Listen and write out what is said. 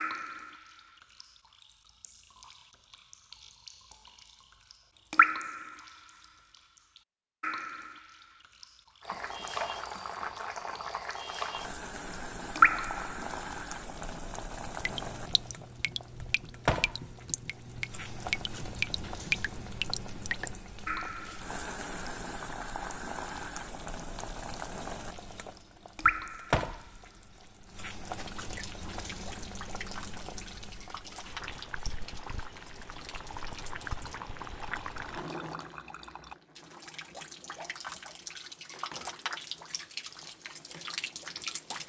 (no speech)